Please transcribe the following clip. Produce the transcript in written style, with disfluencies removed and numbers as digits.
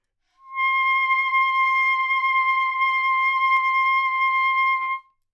(no speech)